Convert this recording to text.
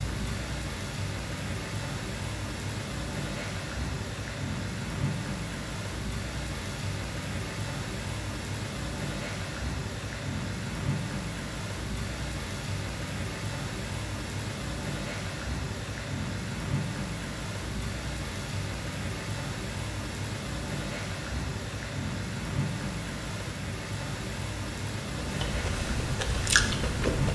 (no speech)